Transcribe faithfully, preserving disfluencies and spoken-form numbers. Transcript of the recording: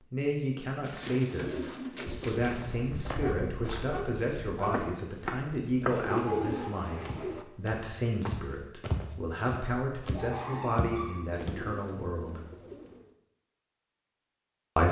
Nay, ye cannot say this. For that same Spirit which doth possess your bodies at the time that ye go out of this life, that same Spirit will have power to possess your body in that eternal world.